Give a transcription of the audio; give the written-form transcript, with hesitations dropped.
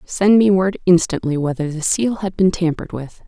Send me word instantly whether the seal had been tampered with.